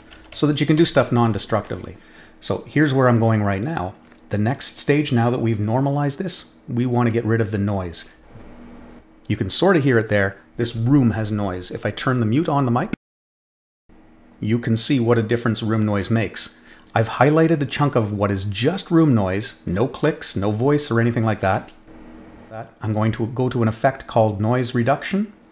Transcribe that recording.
so that you can do stuff non-destructively. So here's where I'm going right now. The next stage, now that we've normalized this, we want to get rid of the noise. You can sort of hear it there. This room has noise. If I turn the mute on the mic, you can see what a difference room noise makes. I've highlighted a chunk of what is just room noise, no clicks, no voice or anything like that. I'm going to go to an effect called noise reduction.